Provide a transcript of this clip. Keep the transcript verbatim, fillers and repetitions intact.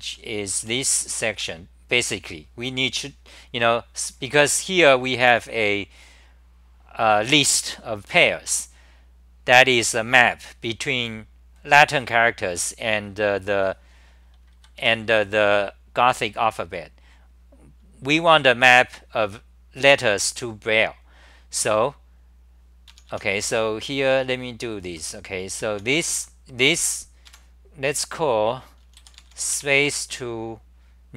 is this section. Basically, we need to, you know, because here we have a uh, list of pairs. That is a map between Latin characters and uh, the and uh, the Gothic alphabet. We want a map of letters to Braille. So, okay, so here let me do this. Okay, so this this let's call space to